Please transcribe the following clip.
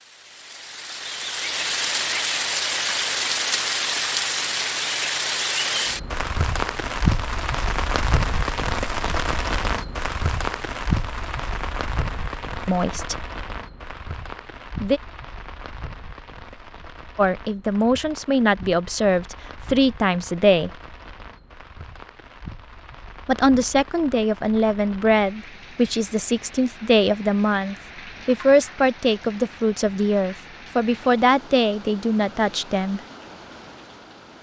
Moist. Or if the motions may not be observed 3 times a day. But on the second day of unleavened bread, which is the 16th day of the month, they first partake of the fruits of the earth, for before that day they do not touch them.